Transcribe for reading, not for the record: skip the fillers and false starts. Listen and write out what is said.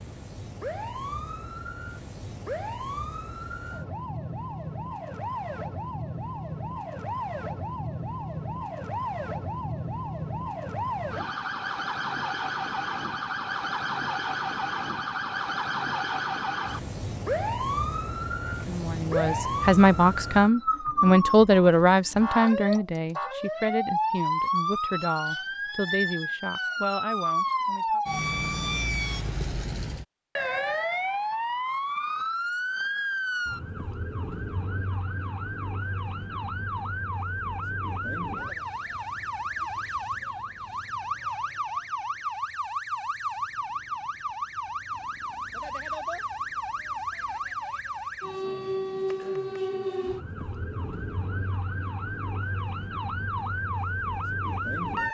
Has my box come? And when told that it would arrive sometime during the day, she fretted and fumed and whipped her doll, till Daisy was shocked. Well, I won't. Only